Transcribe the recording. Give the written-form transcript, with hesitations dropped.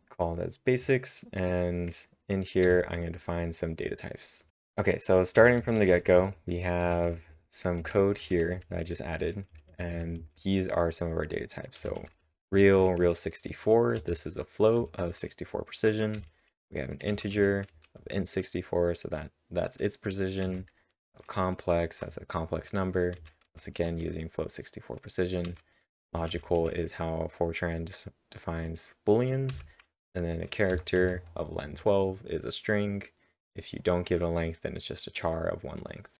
call it as basics, and in here I'm going to define some data types. Okay, so starting from the get-go, we have some code here that I just added, and these are some of our data types. So real 64, this is a float of 64 precision. We have an integer of int64, so that's its precision. A complex, that's a complex number. Once again, using float 64 precision. Logical is how Fortran defines booleans. And then a character of len 12 is a string. If you don't give it a length, then it's just a char of one length.